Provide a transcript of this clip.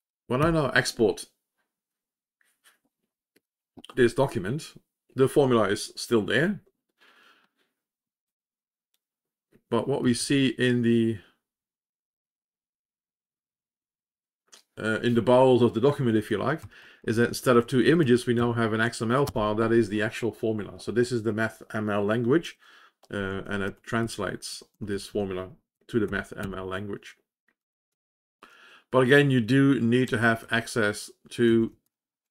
when I now export this document, the formula is still there. But what we see in the bowels of the document, if you like, is that instead of 2 images, we now have an XML file that is the actual formula. So this is the MathML language, and it translates this formula to the MathML language. But again, you do need to have access to